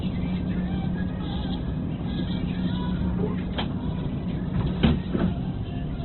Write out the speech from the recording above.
(no speech)